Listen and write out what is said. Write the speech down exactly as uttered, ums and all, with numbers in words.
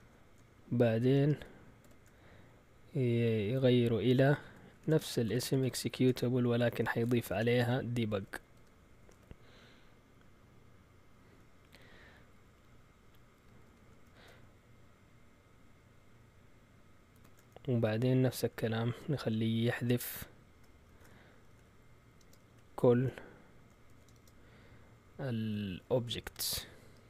بعدين يغيروا الى نفس الاسم executable ولكن حيضيف عليها debug. وبعدين نفس الكلام نخليه يحذف كل الأوبجكتس.